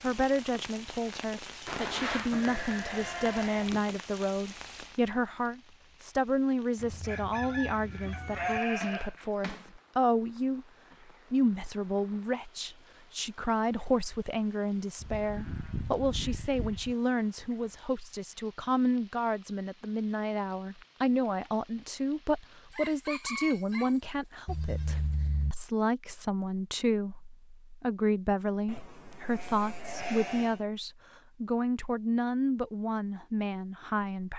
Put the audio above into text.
Her better judgment told her that she could be nothing to this debonair knight of the road, yet her heart stubbornly resisted all the arguments that her reason put forth. "Oh, you miserable wretch!" she cried, hoarse with anger and despair. "What will she say when she learns who was hostess to a common guardsman at the midnight hour? I know I oughtn't to, but what is there to do when one can't help it?" "It's like someone, too," agreed Beverly, her thoughts, with the others, going toward none but one man high in power.